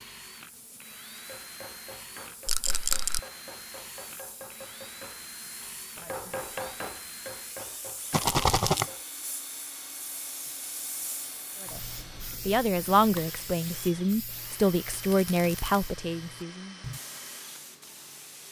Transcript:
The other is longer, explained Susan, still the extraordinary, palpitating Susan.